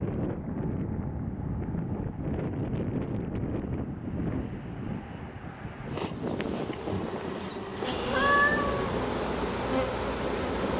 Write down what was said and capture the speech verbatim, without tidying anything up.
(no speech)